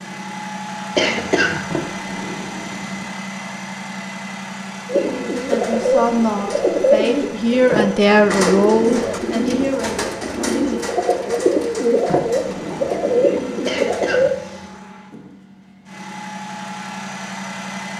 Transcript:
Some faith here and there a roll, and here